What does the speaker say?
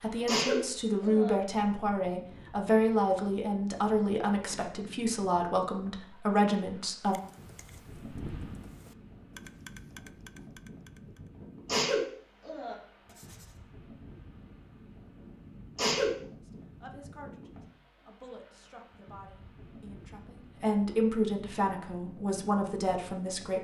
At the entrance to the Rue Bertin-Poiré, a very lively and utterly unexpected fusillade welcomed a regiment of... his cartridges. A bullet struck the body. The intrepid and imprudent Fannicot was one of the dead from this great